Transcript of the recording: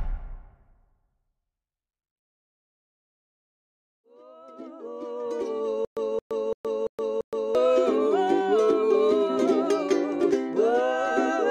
(no speech)